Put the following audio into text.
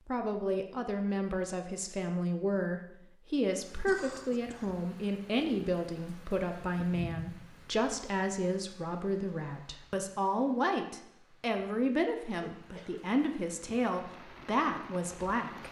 Probably other members of his family were. He is perfectly at home in any building put up by man, just as is Robber the Rat. It was all white, every bit of him, but the end of his tail, that was black.